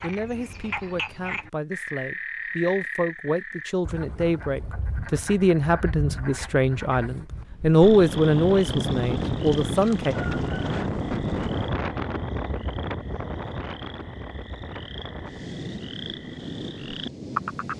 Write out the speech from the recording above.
Whenever his people were camped by this lake, the old folk waked the children at daybreak to see the inhabitants of this strange island, and always when a noise was made, or the sun came,